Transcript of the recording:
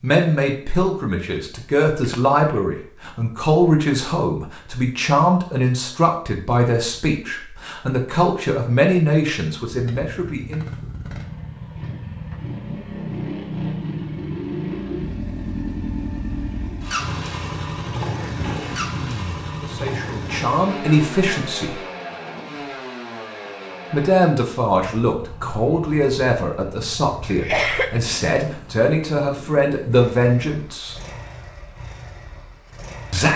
Men made pilgrimages to Goethe's library and Coleridge's home to be charmed and instructed by their speech, and the culture of many nations was immeasurably conversational charm and efficiency. Madame Defarge looked, coldly as ever, at the suppliant, and said, turning to her friend, The Vengeance